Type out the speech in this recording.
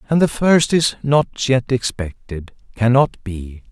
And the first is not yet expected, cannot be,